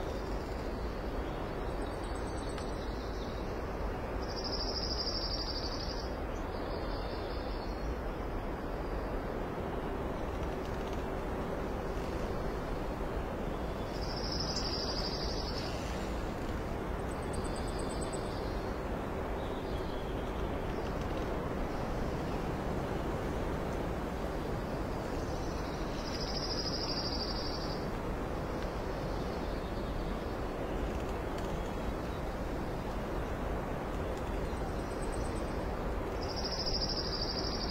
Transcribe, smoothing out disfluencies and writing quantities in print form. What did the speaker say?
(no speech)